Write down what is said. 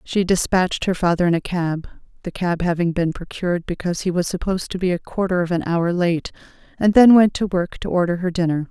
She dispatched her father in a cab, the cab having been procured because he was supposed to be a quarter of an hour late, and then went to work to order her dinner.